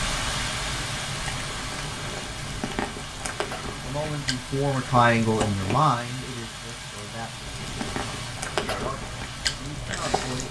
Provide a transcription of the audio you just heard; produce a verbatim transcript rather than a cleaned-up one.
The moment you form a triangle in your mind, it is this or that. You cannot point